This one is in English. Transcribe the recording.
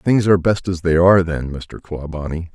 "Things are best as they are, then, Mr. Clawbonny,"